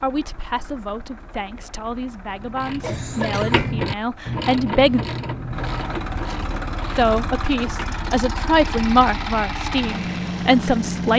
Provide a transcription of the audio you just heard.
Are we to pass a vote of thanks to all these vagabonds, male and female, and beg, though, a peace as a trifling mark of our esteem, and some slight